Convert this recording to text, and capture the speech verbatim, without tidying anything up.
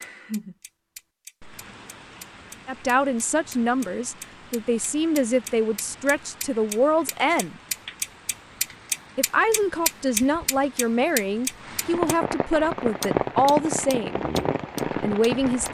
Stepped out in such numbers that they seemed as if they would stretch to the world's end. If Eisenkopf does not like your marrying, he will have to put up with it all the same. And waving his